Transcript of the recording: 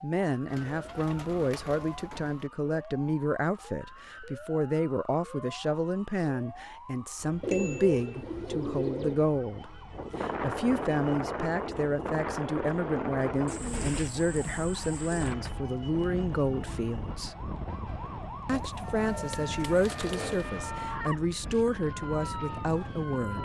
Men and half-grown boys hardly took time to collect a meager outfit before they were off with a shovel and pan and something big to hold the gold. A few families packed their effects into emigrant wagons and deserted house and lands for the luring gold fields. I watched Frances as she rose to the surface and restored her to us without a word.